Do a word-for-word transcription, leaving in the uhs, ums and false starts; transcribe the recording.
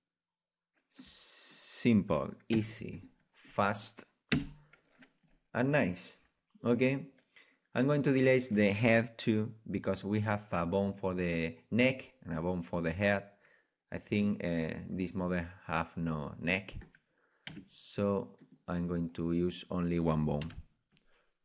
simple, easy, fast, and nice. Okay, I'm going to delete the head too, because we have a bone for the neck and a bone for the head. I think uh, this model have no neck, so I'm going to use only one bone.